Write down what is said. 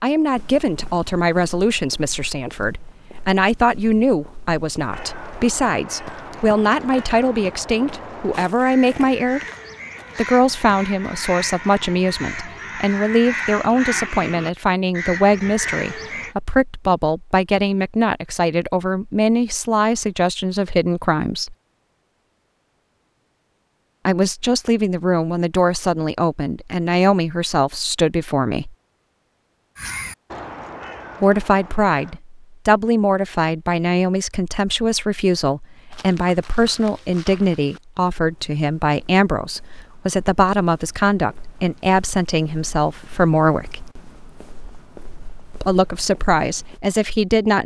I am not given to alter my resolutions, Mr. Sanford, and I thought you knew I was not. Besides, will not my title be extinct, whoever I make my heir? The girls found him a source of much amusement, and relieved their own disappointment at finding the Wegg mystery a pricked bubble by getting McNutt excited over many sly suggestions of hidden crimes. I was just leaving the room when the door suddenly opened, and Naomi herself stood before me. Mortified pride, doubly mortified by Naomi's contemptuous refusal and by the personal indignity offered to him by Ambrose, was at the bottom of his conduct in absenting himself from Morwick. A look of surprise, as if he did not